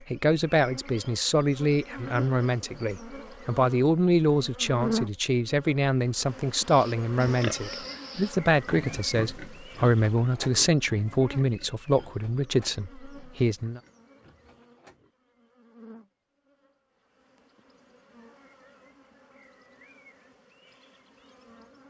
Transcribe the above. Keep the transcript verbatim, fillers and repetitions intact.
It goes about its business solidly and unromantically, and by the ordinary laws of chance it achieves every now and then something startling and romantic. But if the bad cricketer says, "I remember when I took a century in forty minutes off Lockwood and Richardson," he is no